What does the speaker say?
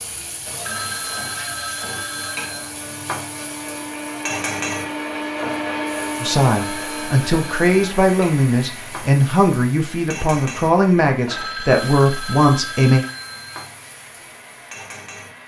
Sigh, until crazed by loneliness and hunger you feed upon the crawling maggots that were once a